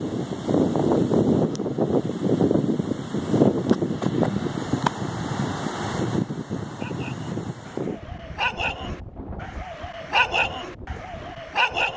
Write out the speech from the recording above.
(no speech)